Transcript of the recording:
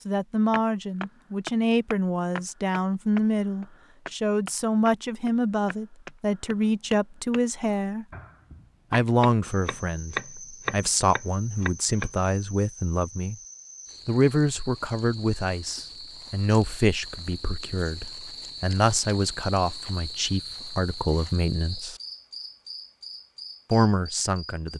so that the margin, which an apron was, down from the middle, showed so much of him above it that to reach up to his hair. I've longed for a friend. I've sought one who would sympathize with and love me. The rivers were covered with ice, and no fish could be procured, and thus I was cut off from my chief article of maintenance. Former sunk under the